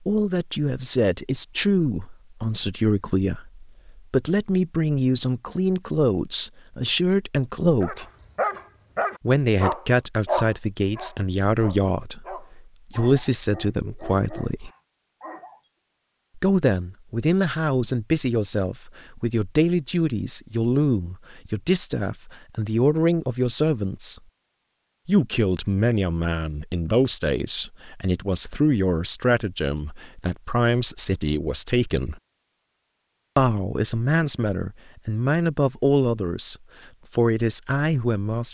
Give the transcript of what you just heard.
"All that you have said is true," answered Euryclea, "but let me bring you some clean clothes, a shirt and cloak." When they had got outside the gates and the outer yard, Ulysses said to them quietly, "Go then within the house and busy yourself with your daily duties, your loom, your distaff, and the ordering of your servants. You killed many a man in those days, and it was through your stratagem that Priam's city was taken. Vow is a man's matter, and mine above all others, for it is I who am master